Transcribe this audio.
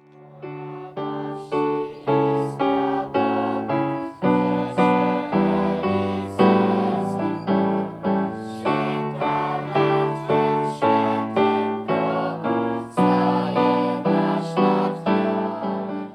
(no speech)